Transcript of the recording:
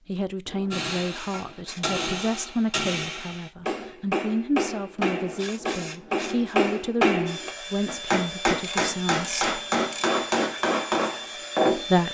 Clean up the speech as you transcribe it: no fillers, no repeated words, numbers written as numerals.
He had retained the brave heart that he had possessed when a caliph, however, and freeing himself from the vizier's bill, he hurried to the room whence came the pitiful sounds. That